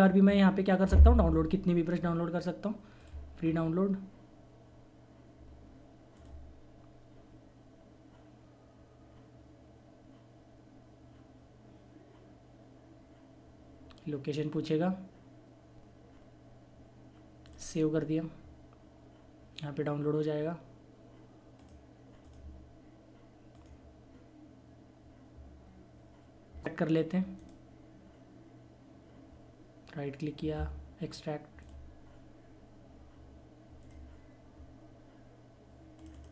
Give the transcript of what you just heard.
और भी मैं यहाँ पे क्या कर सकता हूँ, डाउनलोड, कितनी भी ब्रश डाउनलोड कर सकता हूँ, फ्री डाउनलोड। लोकेशन पूछेगा, सेव कर दिया, यहाँ पे डाउनलोड हो जाएगा। चेक कर लेते हैं, राइट क्लिक किया, एक्सट्रैक्ट,